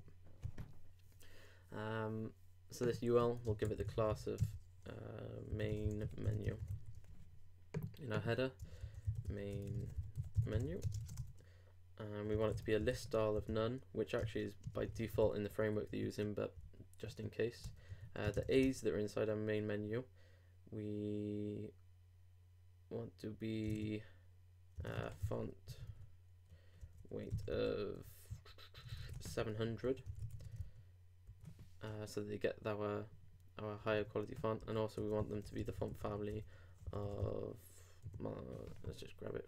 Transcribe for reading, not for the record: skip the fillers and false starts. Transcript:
So this UL, we'll give it the class of main menu. In our header, main menu. We want it to be a list style of none, which actually is by default in the framework they're using, but just in case. The A's that are inside our main menu, we want to be font weight of 700, so that they get our higher quality font, and also we want them to be the font family of, let's just grab it